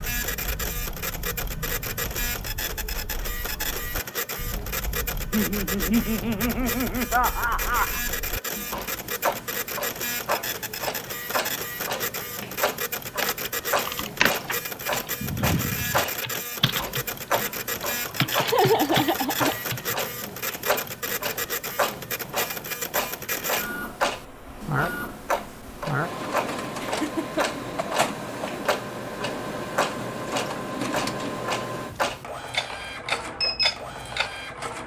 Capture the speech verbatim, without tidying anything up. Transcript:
(no speech)